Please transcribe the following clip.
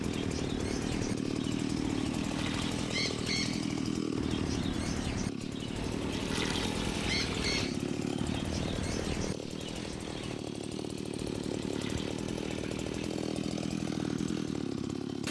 (no speech)